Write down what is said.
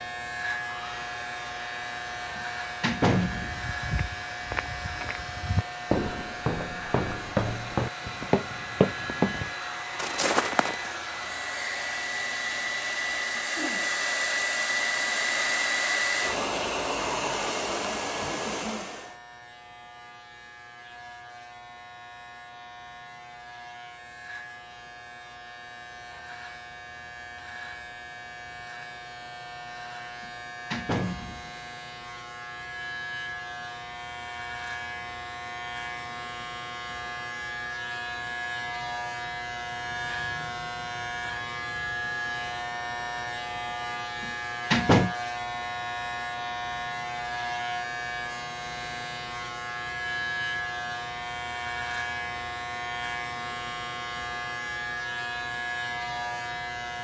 (no speech)